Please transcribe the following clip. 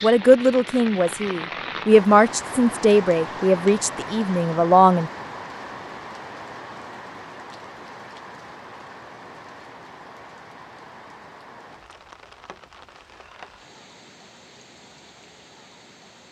What a good little king was he. We have marched since daybreak, we have reached the evening of a long and